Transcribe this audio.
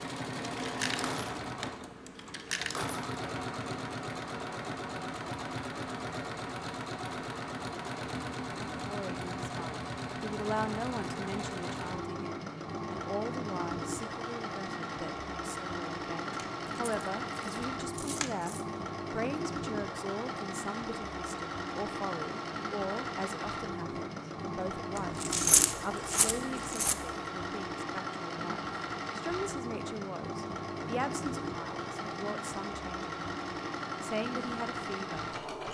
He would allow no one to mention the child to him, and all the while secretly regretted that he was so well again. However, as we have just pointed out, brains which are absorbed in some bit of wisdom or folly, or, as it often happens, both at once, are but slowly accessible to the things actually life. Strong as his nature was, the absence of Miles had wrought some change in him, saying that he had a fever,